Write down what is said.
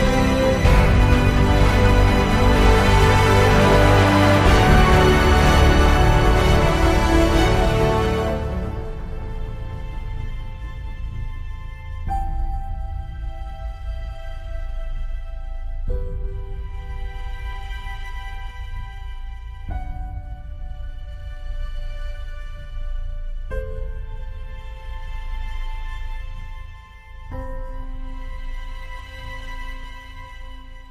(no speech)